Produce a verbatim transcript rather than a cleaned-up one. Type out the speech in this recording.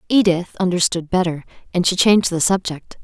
Edith understood better, and she changed the subject.